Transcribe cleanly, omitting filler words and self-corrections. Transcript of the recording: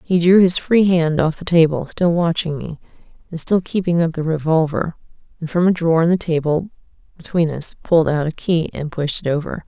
He drew his free hand off the table, still watching me, and still keeping up the revolver, and from a drawer in the table between us pulled out a key and pushed it over.